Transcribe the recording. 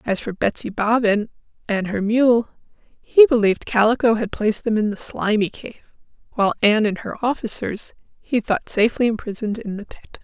As for Betsy Bobbin and her mule, he believed Calico had placed them in the slimy cave, while Anne and her officers he thought safely imprisoned in the pit.